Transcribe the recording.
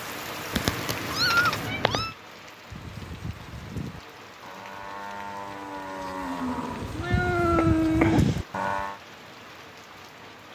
(no speech)